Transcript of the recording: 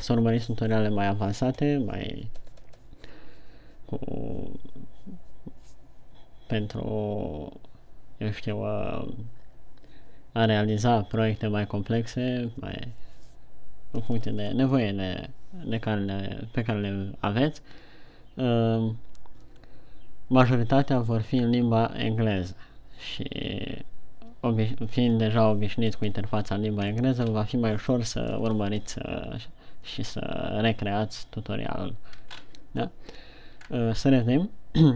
Să urmăriți tutoriale mai avansate, pentru, eu știu, a realiza proiecte mai complexe, în funcție de nevoile pe care le aveți. Majoritatea vor fi în limba engleză și fiind deja obișnuiți cu interfața în limba engleză, va fi mai ușor să urmăriți și să recreați tutorialul. Da? Să revenim.